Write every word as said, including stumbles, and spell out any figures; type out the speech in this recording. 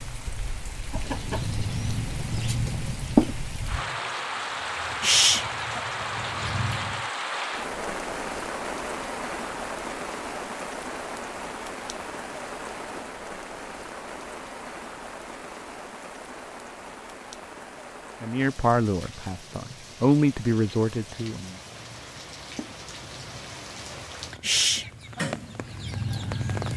A mere parlour passed on, only to be resorted to. Shh!